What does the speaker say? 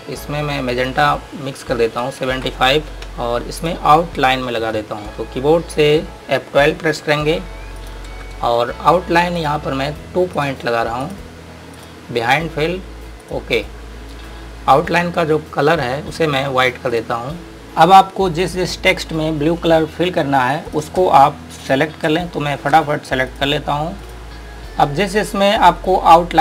इसमें मैं magenta mix कर देता हूँ 75 और इसमें आउटलाइन में लगा देता हूँ। तो कीबोर्ड से F12 प्रेस करेंगे और आउटलाइन यहाँ पर मैं 2 पॉइंट लगा रहा हूँ, बिहाइंड फिल ओके। आउटलाइन का जो कलर है उसे मैं वाइट कर देता हूँ। अब आपको जिस टेक्स्ट में ब्लू कलर फिल करना है उसको आप सेलेक्ट कर लें, तो मैं फटाफट सेलेक्ट कर लेता हूँ। अब जिस इसमें आपको आउटलाइन